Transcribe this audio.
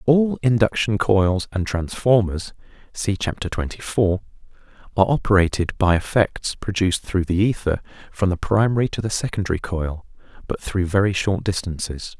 All induction coils and transformers, see Chapter 24, are operated by effects produced through the ether from the primary to the secondary coil, but through very short distances.